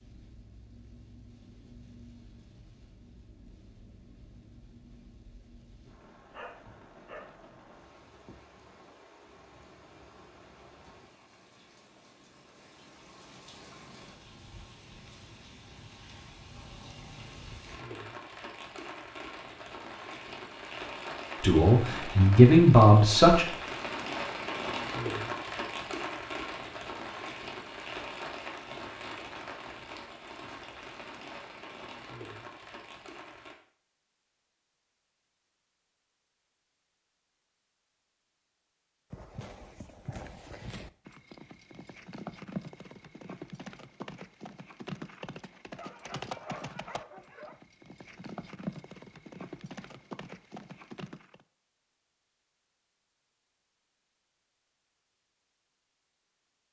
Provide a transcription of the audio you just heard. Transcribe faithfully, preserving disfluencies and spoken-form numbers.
Duel and giving Bob such